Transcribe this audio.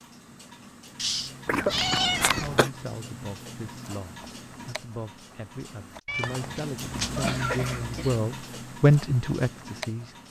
Thousand cells above this law, as above every other, the most delicate sun-brimming world went into ecstasies